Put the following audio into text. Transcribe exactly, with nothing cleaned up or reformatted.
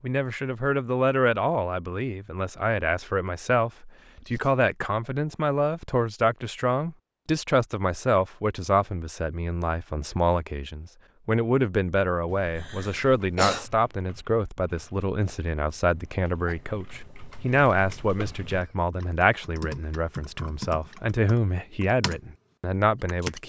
We never should have heard of the letter at all, I believe, unless I had asked for it myself. Do you call that confidence, my love, towards Doctor Strong? Distrust of myself, which has often beset me in life on small occasions, when it would have been better away, was assuredly not stopped in its growth by this little incident outside the Canterbury coach. He now asked what Mister Jack Maldon had actually written in reference to himself, and to whom he had written, and had not been able to